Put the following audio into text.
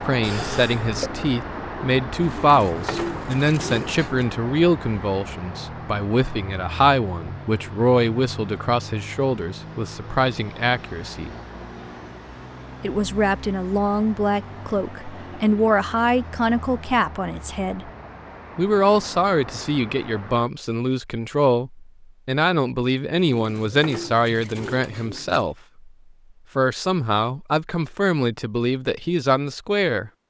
Crane, setting his teeth, made 2 fouls, and then sent Chipper into real convulsions by whiffing at a high one, which Roy whistled across his shoulders with surprising accuracy. It was wrapped in a long black cloak and wore a high conical cap on its head. We were all sorry to see you get your bumps and lose control, and I don't believe anyone was any sorrier than Grant himself. For somehow, I've come firmly to believe that he's on the square.